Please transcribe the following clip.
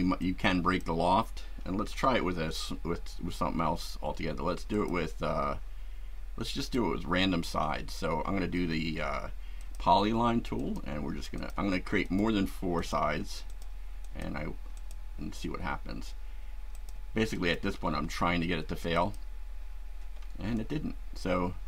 you can break the loft. And let's try it with something else altogether. Let's do it with let's just do it with random sides. So I'm going to do the polyline tool, and I'm going to create more than 4 sides, and see what happens. Basically, at this point, I'm trying to get it to fail, and it didn't. So